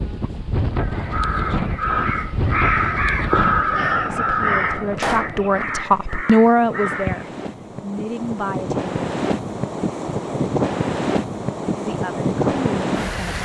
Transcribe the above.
Disappeared through a trapdoor at the top. Nora was there, knitting by a table. The oven cooled.